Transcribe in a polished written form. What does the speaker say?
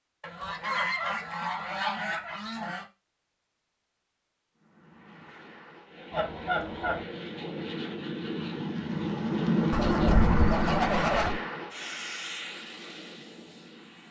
(no speech)